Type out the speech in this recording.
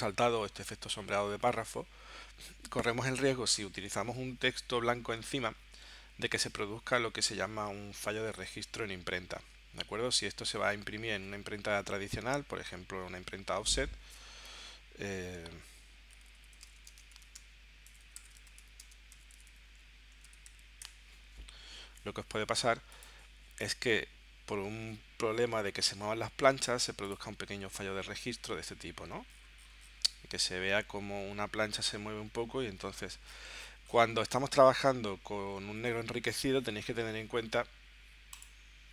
saltado, este efecto sombreado de párrafo, corremos el riesgo, si utilizamos un texto blanco encima, de que se produzca lo que se llama un fallo de registro en imprenta. ¿De acuerdo? Si esto se va a imprimir en una imprenta tradicional, por ejemplo una imprenta offset, lo que os puede pasar es que por un problema de que se muevan las planchas se produzca un pequeño fallo de registro de este tipo, ¿no? Que se vea como una plancha se mueve un poco, y entonces cuando estamos trabajando con un negro enriquecido tenéis que tener en cuenta